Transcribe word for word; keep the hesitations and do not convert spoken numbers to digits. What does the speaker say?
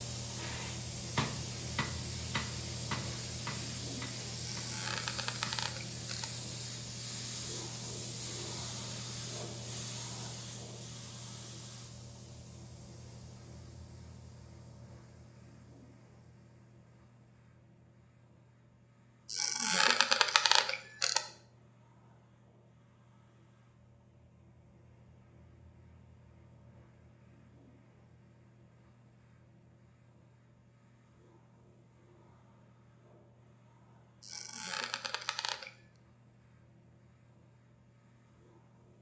(no speech)